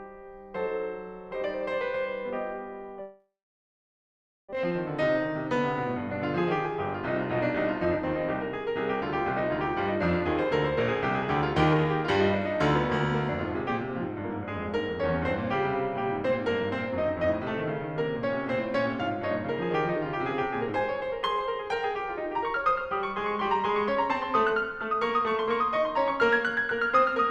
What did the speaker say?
(no speech)